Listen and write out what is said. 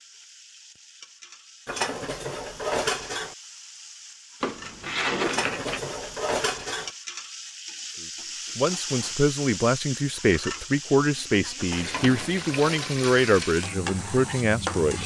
Once, when supposedly blasting through space at 3/4 space speed, he received a warning from the radar bridge of an approaching asteroid.